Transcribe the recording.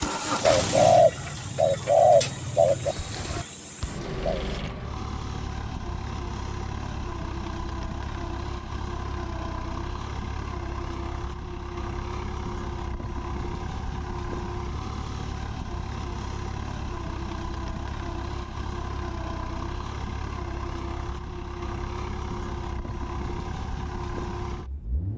(no speech)